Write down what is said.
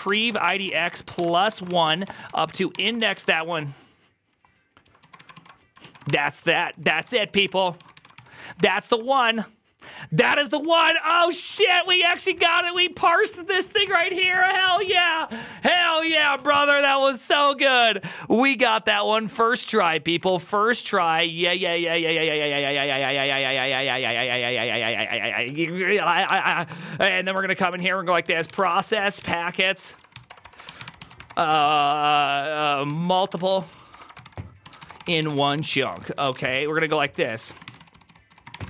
prev IDX +1 up to index that one. That's that. That's it, people. That's the one. That is the one. Oh, shit. We actually got it. We parsed this thing right here. Hell yeah. Hell yeah, brother. That was so good. We got that one. First try, people. First try. Yeah. And then we're going to come in here and go like this. Process packets. Multiple in one chunk. Okay. We're going to go like this.